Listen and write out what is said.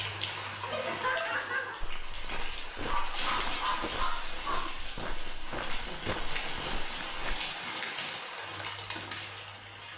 (no speech)